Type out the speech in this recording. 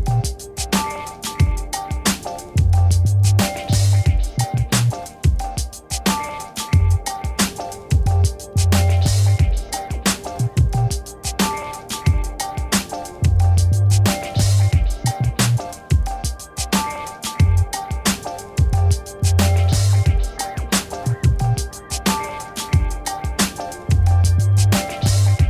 (no speech)